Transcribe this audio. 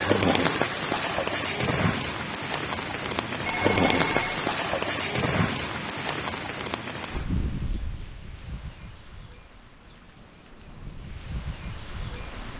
(no speech)